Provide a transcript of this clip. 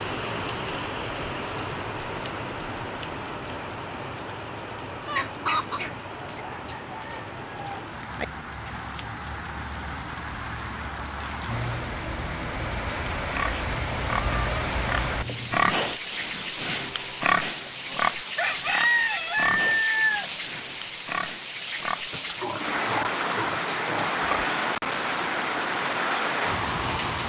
(no speech)